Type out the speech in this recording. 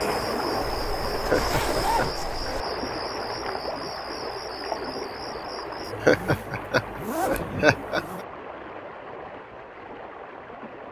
(no speech)